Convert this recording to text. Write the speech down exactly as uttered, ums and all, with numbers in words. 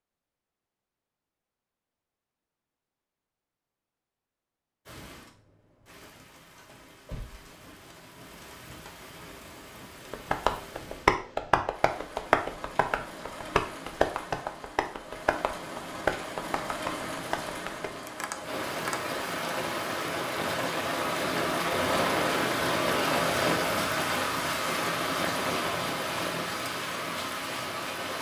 (no speech)